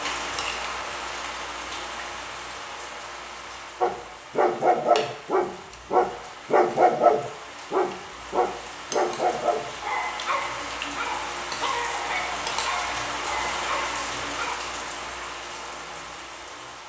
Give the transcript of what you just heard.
(no speech)